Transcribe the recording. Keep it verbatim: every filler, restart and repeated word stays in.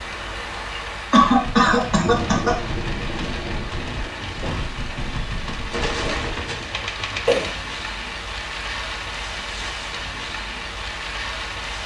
(no speech)